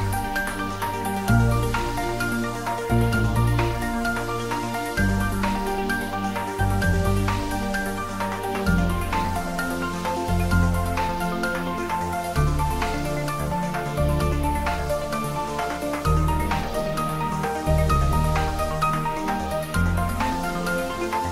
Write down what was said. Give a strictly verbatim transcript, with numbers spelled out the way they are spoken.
(no speech)